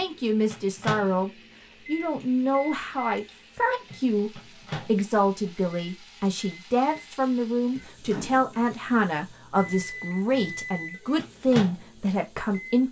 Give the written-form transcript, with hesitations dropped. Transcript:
Thank you, Mr. Sorrow. You don't know how I thank you," exulted Billy, as she danced from the room to tell Aunt Hannah of this great and good thing that had come into